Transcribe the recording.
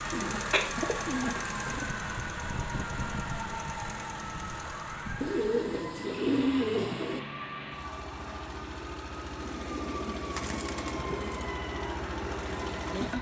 (no speech)